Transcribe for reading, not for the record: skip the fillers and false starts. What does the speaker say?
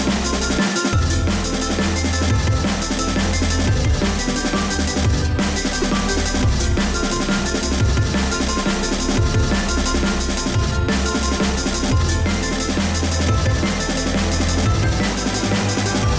(no speech)